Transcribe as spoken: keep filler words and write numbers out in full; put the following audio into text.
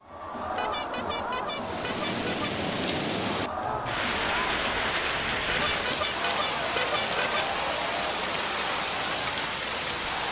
(no speech)